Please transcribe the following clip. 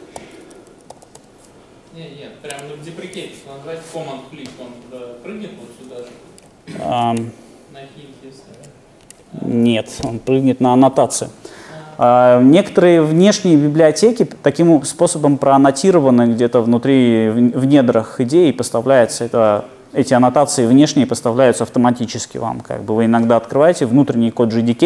Не, прям ну, где прикинь, назвать command click, он прыгнет вот сюда же? На hint, если... Нет, он прыгнет на аннотацию. Некоторые внешние библиотеки таким способом проаннотированы где-то внутри, в недрах идеи, и поставляются эти аннотации внешние поставляются автоматически вам. Как бы вы иногда открываете внутренний код JDK,